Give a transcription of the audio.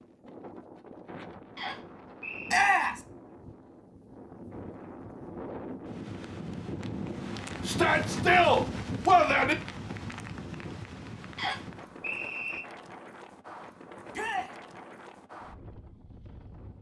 Stand still! Well then...